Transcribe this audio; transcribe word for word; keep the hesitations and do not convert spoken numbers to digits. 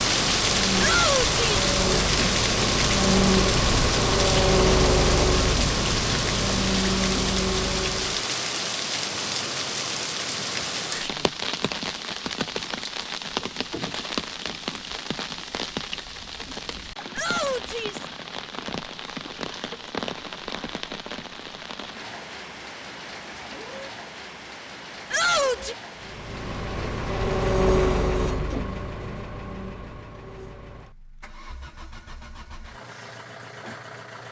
(no speech)